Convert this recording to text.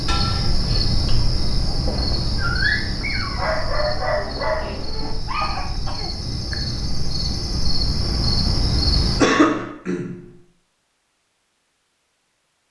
(no speech)